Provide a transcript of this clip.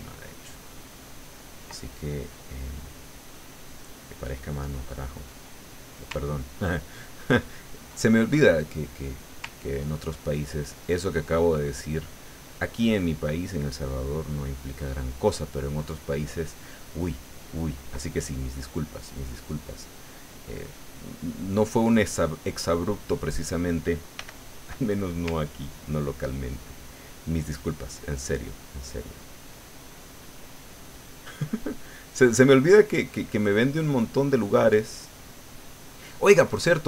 hecho. Así que parezca más, no, carajo. Perdón. Se me olvida que en otros países eso que acabo de decir, aquí en mi país, en El Salvador, no implica gran cosa, pero en otros países, uy. Así que sí, mis disculpas. No fue un exabrupto precisamente, al menos no aquí, no localmente. Mis disculpas, en serio. Se me olvida que me ven de un montón de lugares. Oiga, por cierto,